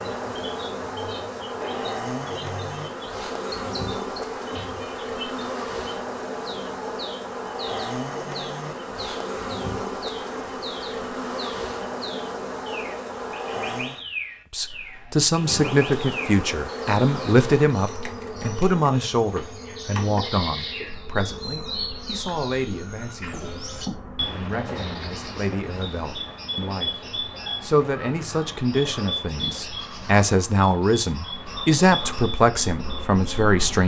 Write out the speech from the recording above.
Mhm. Mhm. Mhm. To some significant future, Adam lifted him up and put him on his shoulder and walked on. Presently, he saw a lady advancing towards him and recognized Lady Arabella in life, so that any such condition of things as has now arisen is apt to perplex him from its very strange